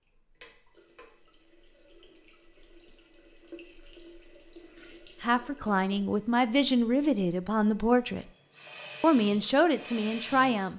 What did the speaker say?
half reclining with my vision riveted upon the portrait, bore me and showed it to me in triumph.